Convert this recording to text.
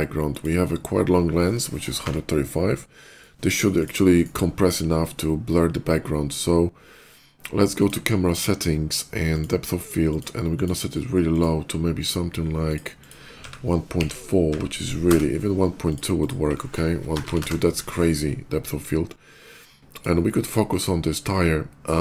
background. We have a quite long lens, which is 135. This should actually compress enough to blur the background. So let's go to camera settings and depth of field, and we're gonna set it really low to maybe something like 1.4, which is really, even 1.2 would work. Okay, 1.2, that's crazy depth of field. And we could focus on this tire.